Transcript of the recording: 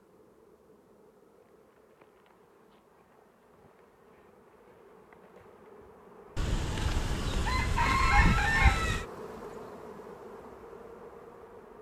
(no speech)